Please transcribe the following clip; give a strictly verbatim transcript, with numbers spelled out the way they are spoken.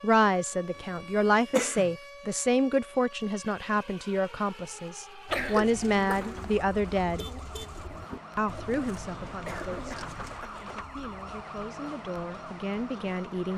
"Rise," said the Count. "Your life is safe. The same good fortune has not happened to your accomplices. One is mad, the other dead." Al threw himself upon his footstool, and Peppino, reclosing the door, again began eating